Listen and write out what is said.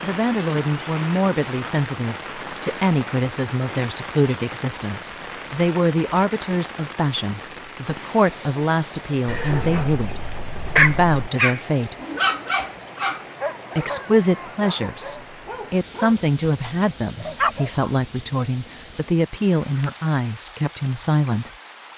The van der Luydens were morbidly sensitive to any criticism of their secluded existence. They were the arbiters of fashion, the court of last appeal, and they knew it, and bowed to their fate. Exquisite pleasures. It's something to have had them, he felt like retorting, but the appeal in her eyes kept him silent.